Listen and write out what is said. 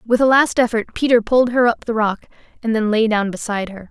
With a last effort, Peter pulled her up the rock and then lay down beside her.